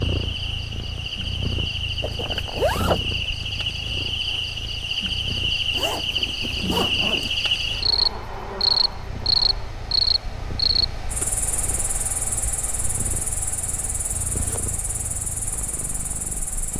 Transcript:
(no speech)